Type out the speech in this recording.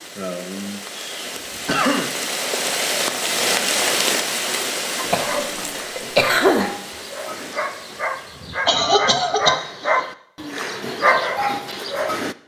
(no speech)